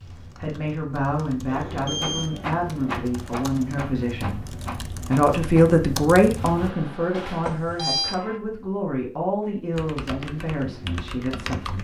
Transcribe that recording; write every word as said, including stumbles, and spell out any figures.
had made her bow and backed out of the room admirably for one in her position, and ought to feel that the great honor conferred upon her had covered with glory all the ills and embarrassments she had suffered.